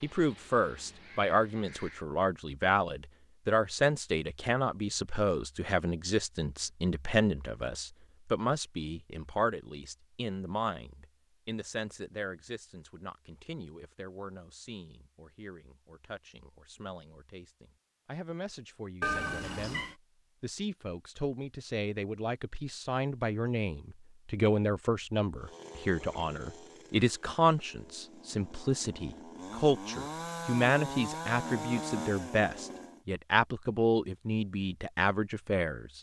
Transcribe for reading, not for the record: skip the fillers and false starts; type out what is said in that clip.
He proved first, by arguments which were largely valid, that our sense data cannot be supposed to have an existence independent of us, but must be, in part at least, in the mind, in the sense that their existence would not continue if there were no seeing, or hearing, or touching, or smelling, or tasting. "I have a message for you," said one of them. "The sea folks told me to say they would like a piece signed by your name, to go in their first number, here to honor. It is conscience, simplicity, culture, humanity's attributes at their best, yet applicable, if need be, to average affairs.